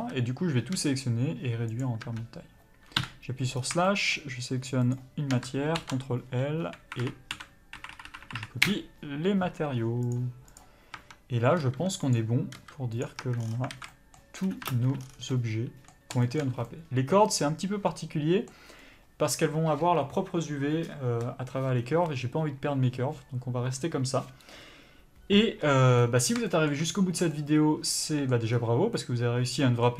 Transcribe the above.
Et du coup, je vais tout sélectionner et réduire en termes de taille. J'appuie sur slash, je sélectionne une matière, CTRL L, et je copie les matériaux. Et là, je pense qu'on est bon pour dire que l'on a tous nos objets qui ont été unwrappés. Les cordes, c'est un petit peu particulier, parce qu'elles vont avoir leurs propres UV à travers les curves, et j'ai pas envie de perdre mes curves, donc on va rester comme ça. Et si vous êtes arrivé jusqu'au bout de cette vidéo, c'est déjà bravo, parce que vous avez réussi à unwrapper